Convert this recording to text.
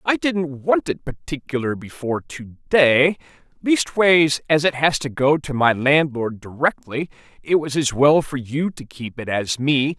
I didn't want it particular before today. Leastways, as it has to go to my landlord directly, it was as well for you to keep it as me,